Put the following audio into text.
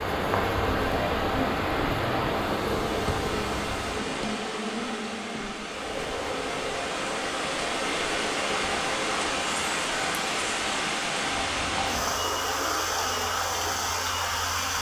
(no speech)